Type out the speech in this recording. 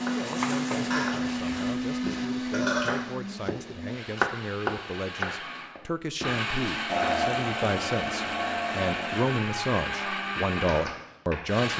cardboard signs that hang against the mirror with the legends Turkish shampoo, 75 cents, and Roman massage, $1, or Johnson